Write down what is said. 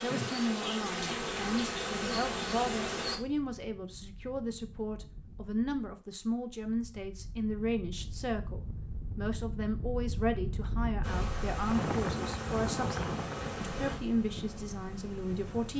There was plenty more alarm, and, with the help of Balder, William was able to secure the support of a number of the small German states in the Rhenish circle, most of them always ready to hire out their armed forces for a subsidy to curb the ambitious designs of Louis XIV.